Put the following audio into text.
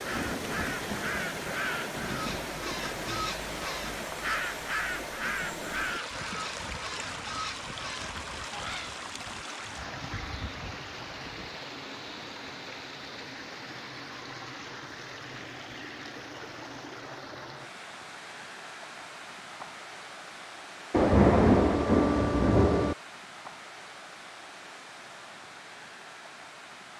(no speech)